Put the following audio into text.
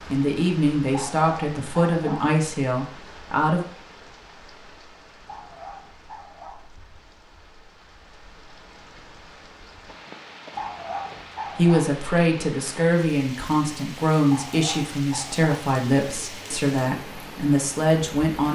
In the evening, they stopped at the foot of an ice hill out of He was a prey to the scurvy, and constant groans issued from his terrified lips. After that, and the sledge went on.